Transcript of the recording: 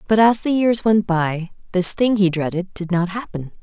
But as the years went by, this thing he dreaded did not happen.